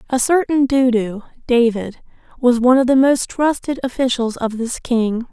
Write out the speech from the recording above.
A certain Dudu, David, was one of the most trusted officials of this king.